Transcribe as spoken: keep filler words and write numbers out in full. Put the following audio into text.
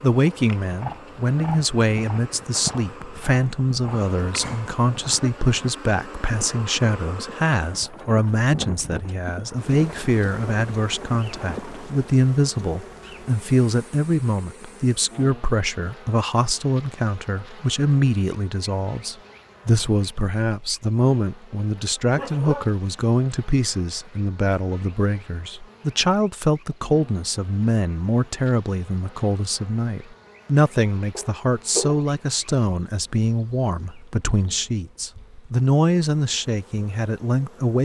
The waking man, wending his way amidst the sleep, phantoms of others, unconsciously pushes back passing shadows, has, or imagines that he has, a vague fear of adverse contact with the invisible, and feels at every moment the obscure pressure of a hostile encounter which immediately dissolves. This was perhaps the moment when the distracted hooker was going to pieces in the Battle of the Breakers. The child felt the coldness of men more terribly than the coldness of night. Nothing makes the heart so like a stone as being warm between sheets. The noise and the shaking had at length awakened